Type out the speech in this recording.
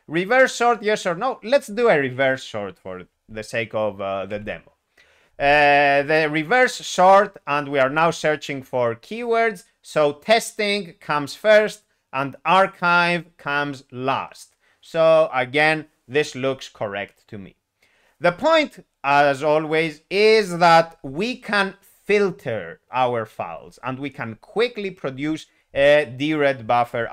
Reverse sort, yes or no? Let's do a reverse sort for the sake of the demo. The reverse sort, and we are now searching for keywords. So testing comes first and archive comes last. So again, this looks correct to me. The point, as always, is that we can filter our files and we can quickly produce a DRED buffer